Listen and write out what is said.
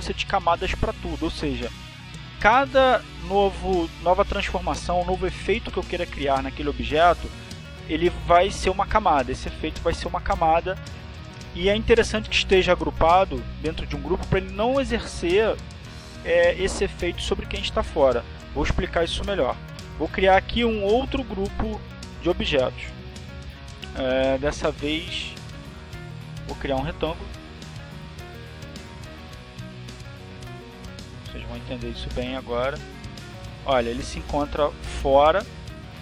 de camadas para tudo, ou seja, cada nova transformação, novo efeito que eu queira criar naquele objeto, ele vai ser uma camada, esse efeito vai ser uma camada, e é interessante que esteja agrupado dentro de um grupo para ele não exercer esse efeito sobre quem está fora. Vou explicar isso melhor. Vou criar aqui um outro grupo de objetos. Dessa vez vou criar um retângulo. Vocês vão entender isso bem agora. Olha, ele se encontra fora